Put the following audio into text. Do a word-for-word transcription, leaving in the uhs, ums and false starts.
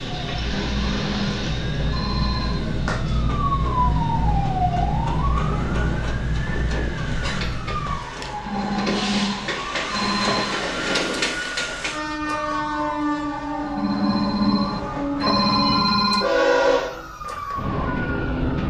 (no speech)